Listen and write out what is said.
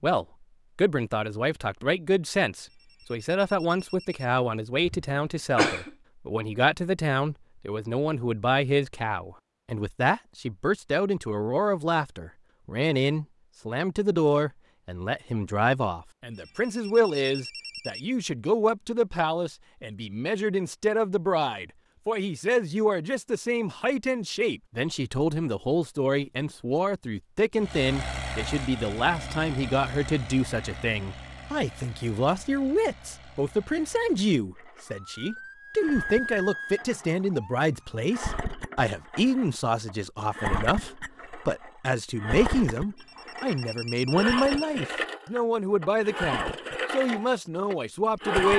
Well, Gudbrand thought his wife talked right good sense, so he set off at once with the cow on his way to town to sell her. But when he got to the town, there was no one who would buy his cow. And with that, she burst out into a roar of laughter, ran in, slammed to the door, and let him drive off. And the prince's will is that you should go up to the palace and be measured instead of the bride, for he says you are just the same height and shape. Then she told him the whole story and swore through thick and thin it should be the last time he got her to do such a thing. I think you've lost your wits, both the prince and you, said she. Do you think I look fit to stand in the bride's place? I have eaten sausages often enough, but as to making them, I never made one in my life. No one who would buy the cow, so you must know I swapped it away